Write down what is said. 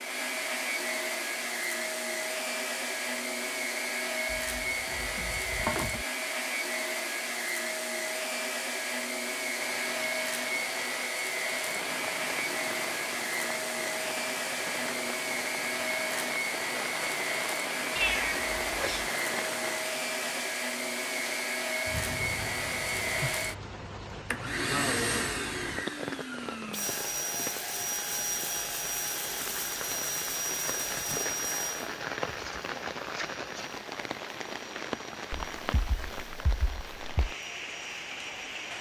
(no speech)